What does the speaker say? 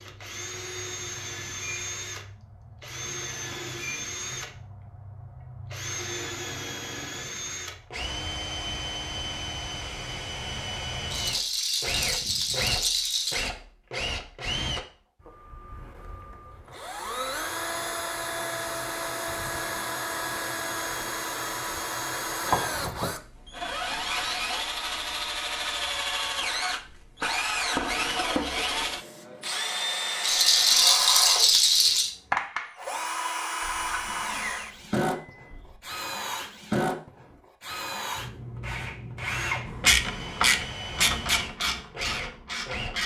(no speech)